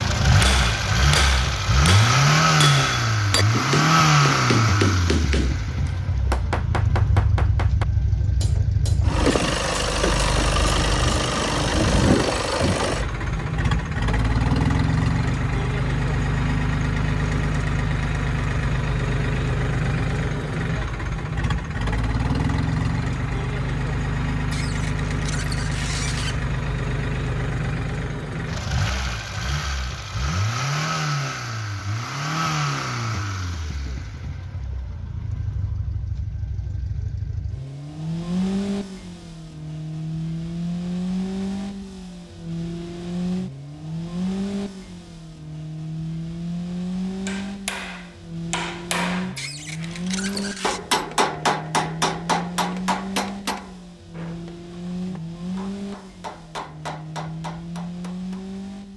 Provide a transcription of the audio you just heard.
(no speech)